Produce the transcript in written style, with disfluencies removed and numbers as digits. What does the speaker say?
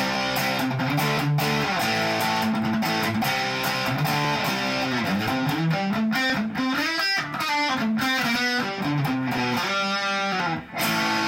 (no speech)